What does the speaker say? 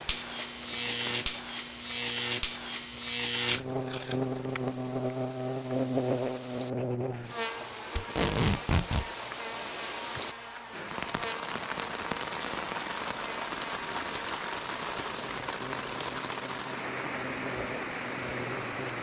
(no speech)